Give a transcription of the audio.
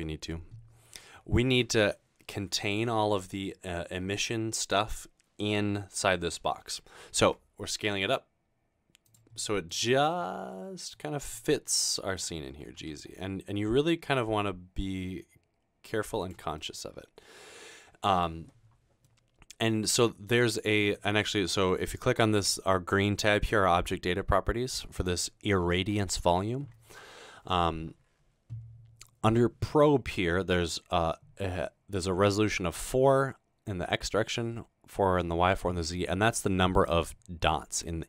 We need to contain all of the emission stuff inside this box. So we're scaling it up so it just kind of fits our scene in here, GZ. And you really kind of want to be careful and conscious of it. And so there's so if you click on this, our green tab here, our object data properties for this irradiance volume, under probe here, there's a resolution of 4 in the X direction, 4 in the Y, 4 in the Z, and that's the number of dots in